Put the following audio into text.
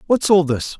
What's all this?